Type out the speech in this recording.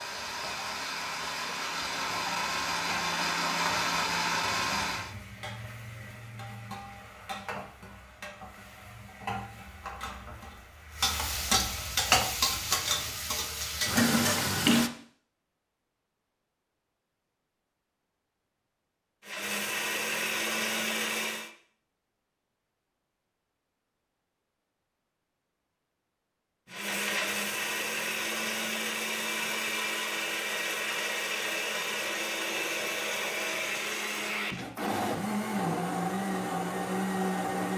(no speech)